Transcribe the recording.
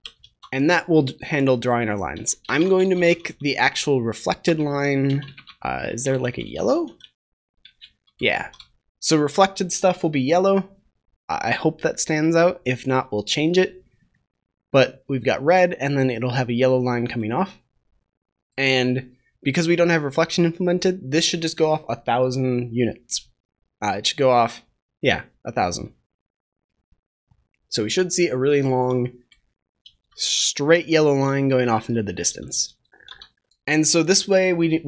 And that will handle drawing our lines. I'm going to make the actual reflected line, is there like a yellow? Yeah, so reflected stuff will be yellow. I hope that stands out. If not, we'll change it. But we've got red, and then it'll have a yellow line coming off. And because we don't have reflection implemented, this should just go off 1,000 units. It should go off, yeah, 1,000. So we should see a really long, straight yellow line going off into the distance. And so this way we